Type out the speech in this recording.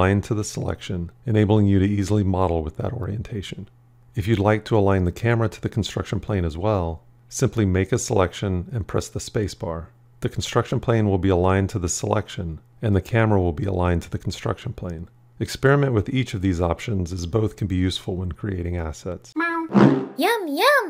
align to the selection, enabling you to easily model with that orientation. If you'd like to align the camera to the construction plane as well, simply make a selection and press the spacebar. The construction plane will be aligned to the selection, and the camera will be aligned to the construction plane. Experiment with each of these options, as both can be useful when creating assets. Yum, yum!